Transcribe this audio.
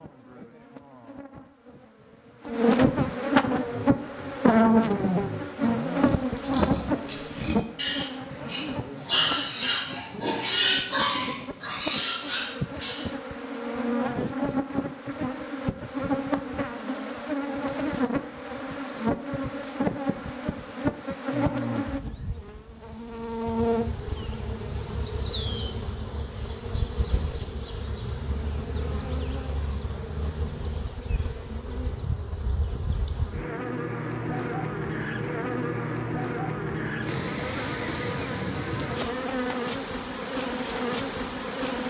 (no speech)